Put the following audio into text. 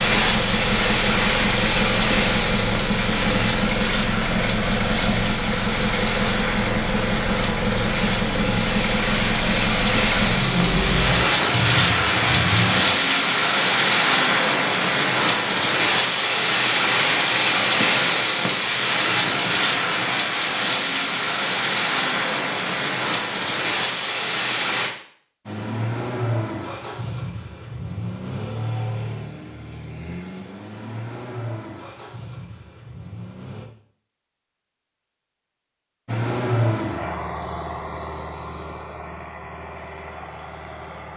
(no speech)